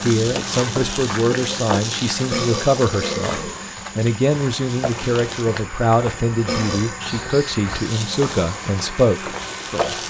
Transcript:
Here, at some whispered word or sign, she seemed to recover herself, and again resuming the character of a proud offended beauty, she curtsied to Umsuka and spoke.